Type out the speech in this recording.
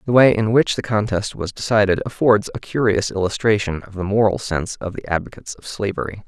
The way in which the contest was decided affords a curious illustration of the moral sense of the advocates of slavery.